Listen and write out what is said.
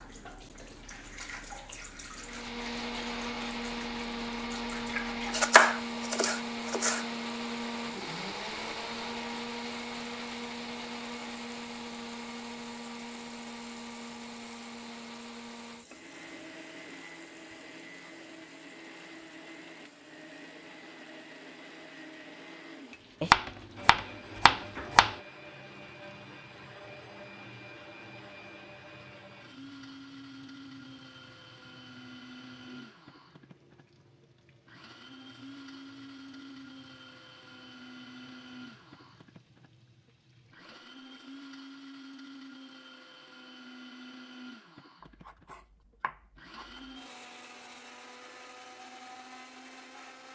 (no speech)